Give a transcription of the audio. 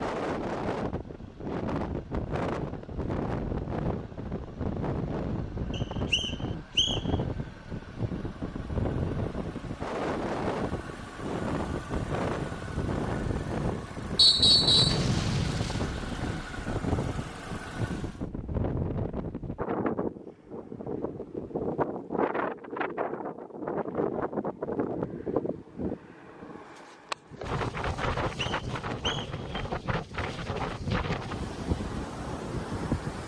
(no speech)